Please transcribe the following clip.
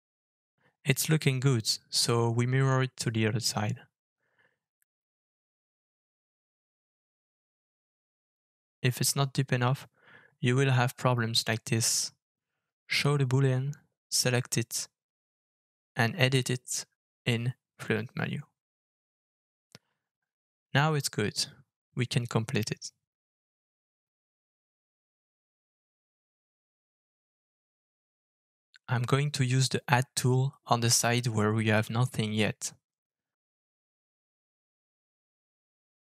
It's looking good, so we mirror it to the other side. If it's not deep enough, you will have problems like this. Show the boolean, select it, and edit it in Fluent menu. Now it's good. We can complete it. I'm going to use the Add tool on the side where we have nothing yet.